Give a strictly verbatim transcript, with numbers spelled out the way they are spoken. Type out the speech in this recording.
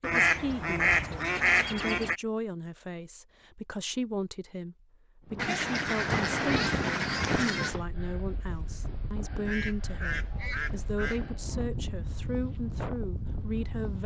as he imagined, and there was joy on her face, because she wanted him, because she felt instinctively he was like no one else. Eyes burned into her, as though they would search her through and through, read her